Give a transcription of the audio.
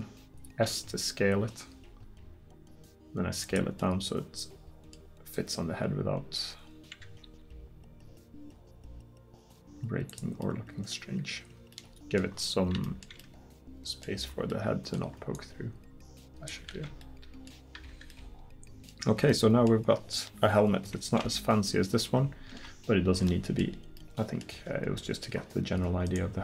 S to scale it. Then I scale it down so it fits on the head without breaking or looking strange. Give it some space for the head to not poke through. That should be it. Okay, so now we've got a helmet. It's not as fancy as this one, but it doesn't need to be. I think it was just to get the general idea of the